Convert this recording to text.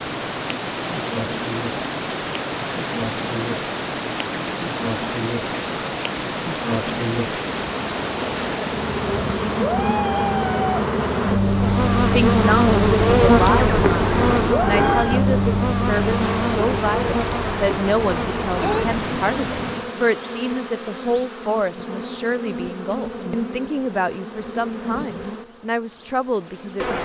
Think now, this is a wild one, and I tell you that the disturbance is so violent that no one could tell the 10th part of it, for it seemed as if the whole forest must surely be engulfed. I've been thinking about you for some time, and I was troubled because it was